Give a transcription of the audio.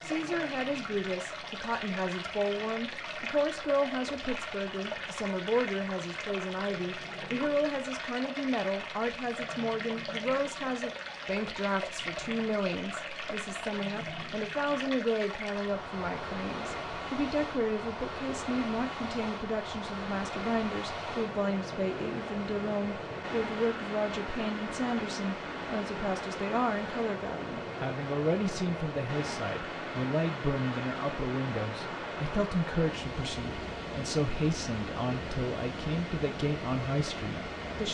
Caesar had his Brutus, the cotton has its bollworm, the chorus girl has her Pittsburgher, the summer border has his poison ivy, the hero has his Carnegie medal, art has its Morgan, the rose has its bank drafts for 2 millions. This is summing up, and 1,000 a day piling up for my claims. To be decorative, a bookcase need not contain the productions of the master binders, 2 volumes by Ethan de Rome, or the work of Roger Payne and Sanderson, unsurpassed as they are in color value. Having already seen from the hillside the light burning in our upper windows, I felt encouraged to proceed, and so hastened on till I came to the gate on High Street.